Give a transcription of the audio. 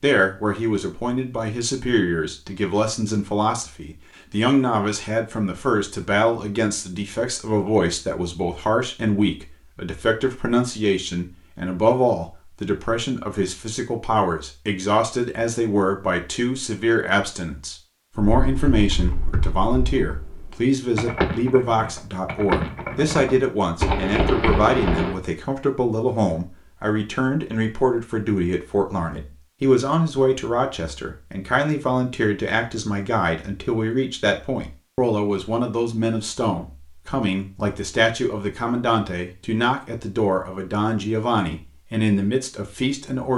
There, where he was appointed by his superiors to give lessons in philosophy, the young novice had from the first to battle against the defects of a voice that was both harsh and weak, a defective pronunciation, and above all, the depression of his physical powers, exhausted as they were by too severe abstinence. For more information or to volunteer, please visit LibriVox.org. This I did at once, and after providing them with a comfortable little home, I returned and reported for duty at Fort Larned. He was on his way to Rochester, and kindly volunteered to act as my guide until we reached that point. Rollo was one of those men of stone, coming, like the statue of the Commandante, to knock at the door of a Don Giovanni, and in the midst of feast and order